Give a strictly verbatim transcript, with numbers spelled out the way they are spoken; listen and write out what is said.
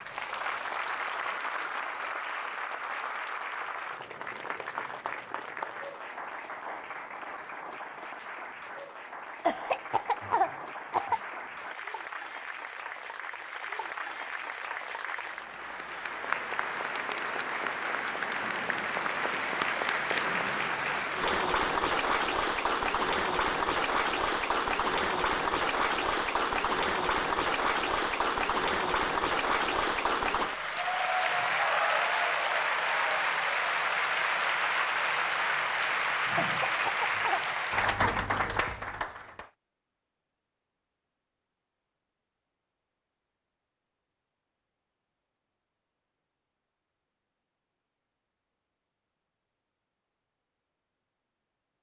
(no speech)